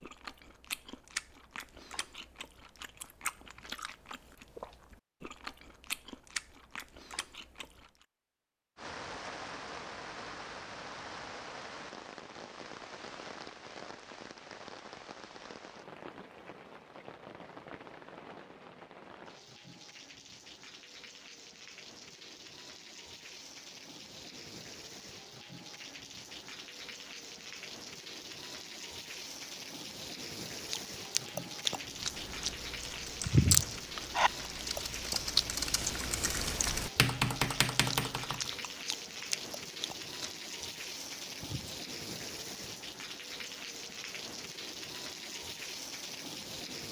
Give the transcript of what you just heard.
(no speech)